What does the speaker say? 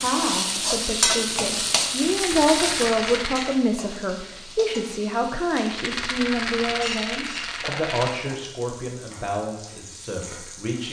said the Cricket. You and all the world would talk amiss of her. You should see how kind she is to me and the other men. Of the archer, scorpion, and balance is serpent, reaching